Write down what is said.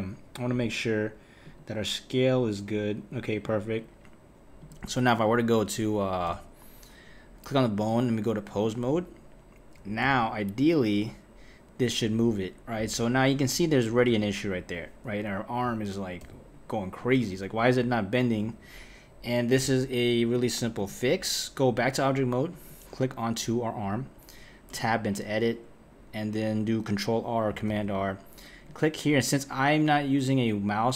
I want to make sure that our scale is good. Okay, perfect. So now if I were to go to click on the bone, let me go to pose mode. Now ideally this should move it, right? So now you can see there's already an issue right there, right? Our arm is like going crazy. It's like, why is it not bending? And this is a really simple fix. Go back to object mode, click onto our arm, tab into edit, and then do Control R or Command R. Click here, and since I'm not using a mouse